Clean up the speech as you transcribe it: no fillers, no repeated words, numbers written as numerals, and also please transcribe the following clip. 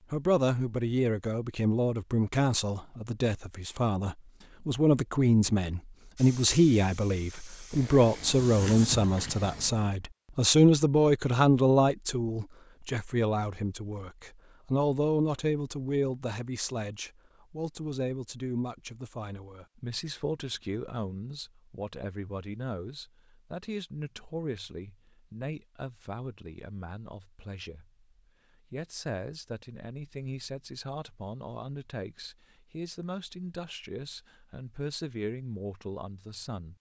Her brother, who but a year ago became Lord of Broome Castle at the death of his father, was one of the Queen's men, and it was he, I believe, who brought Sir Roland Somers to that side. As soon as the boy could handle a light tool, Geoffrey allowed him to work, and although not able to wield the heavy sledge, Walter was able to do much of the finer work. Mrs. Fortescue owns, what everybody knows, that he is notoriously, nay avowedly, a man of pleasure, yet says that in anything he sets his heart upon or undertakes he is the most industrious and persevering mortal under the sun.